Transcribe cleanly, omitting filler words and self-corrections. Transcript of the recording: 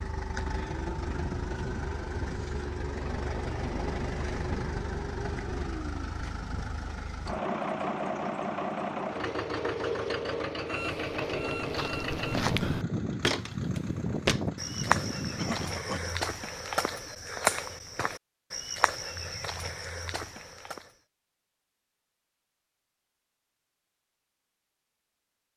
(no speech)